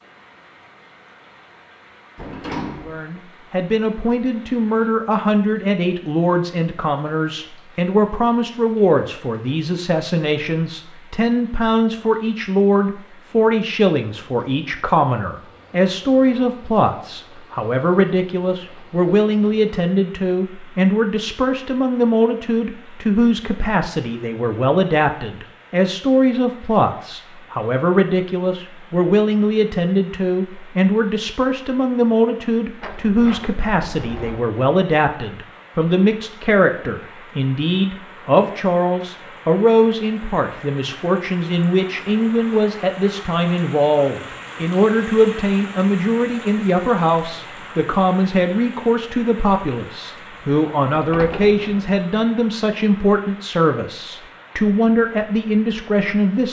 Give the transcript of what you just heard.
had been appointed to murder 108 lords and commoners, and were promised rewards for these assassinations, £10 for each lord, 40 shillings for each commoner, as stories of plots, however ridiculous, were willingly attended to, and were dispersed among the multitude to whose capacity they were well adapted, as stories of plots, however ridiculous, were willingly attended to, and were dispersed among the multitude to whose capacity they were well adapted, from the mixed character, indeed, of Charles, arose in part the misfortunes in which England was at this time involved. In order to obtain a majority in the upper house, the Commons had recourse to the populace, who on other occasions had done them such important service. To wonder at the indiscretion of this